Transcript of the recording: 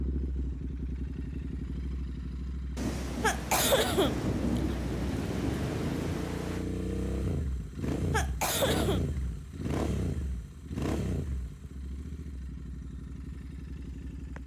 (no speech)